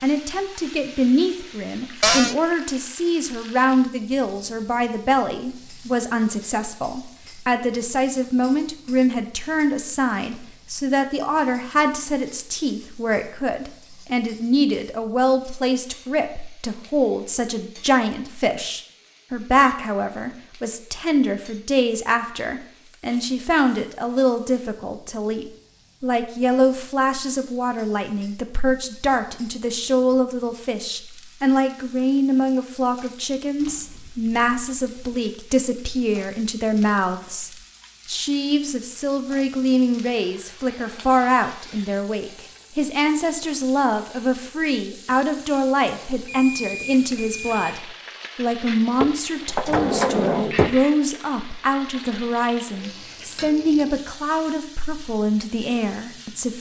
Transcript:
and attempt to get beneath Grim in order to seize her round the gills or by the belly, was unsuccessful. At the decisive moment Grim had turned aside, so that the otter had to set its teeth where it could, and it needed a well-placed grip to hold such a giant fish. Her back, however, was tender for days after, and she found it a little difficult to leap. Like yellow flashes of water lightning the perch dart into the shoal of little fish, and like grain among a flock of chickens, masses of bleak disappear into their mouths. Sheaves of silvery gleaming rays flicker far out in their wake. His ancestors' love of a free, out-of-door life had entered into his blood. Like a monster toadstool it rose up out of the horizon, sending up a cloud of purple into the air. Its